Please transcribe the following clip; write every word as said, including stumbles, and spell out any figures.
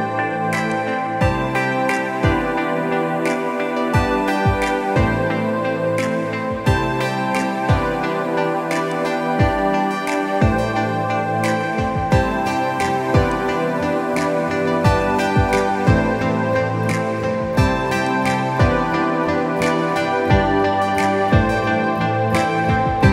(no speech)